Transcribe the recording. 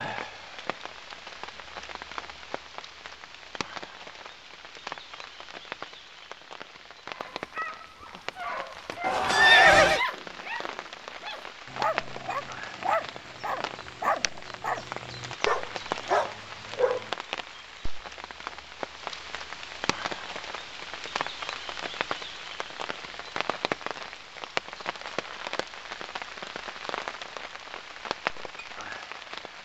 (no speech)